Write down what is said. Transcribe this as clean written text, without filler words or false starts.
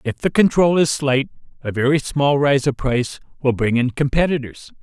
If the control is slight, a very small rise of price will bring in competitors.